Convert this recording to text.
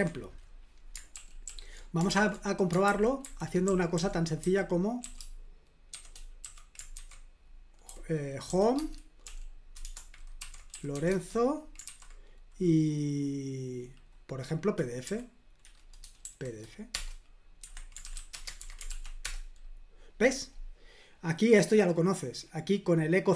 ejemplo, vamos a comprobarlo haciendo una cosa tan sencilla como home, Lorenzo y, por ejemplo, PDF. ¿Ves? Aquí esto ya lo conoces. Aquí con el eco